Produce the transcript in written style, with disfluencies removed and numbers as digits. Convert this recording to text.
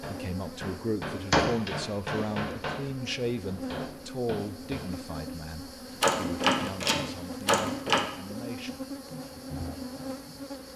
He came up to a group that had formed itself around a clean-shaven, tall, dignified man who was announcing something about the nation.